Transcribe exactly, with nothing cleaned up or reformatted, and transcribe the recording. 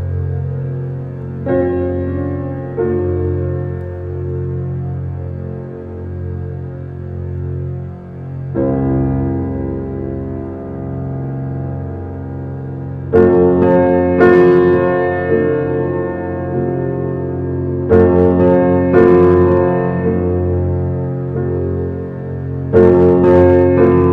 (no speech)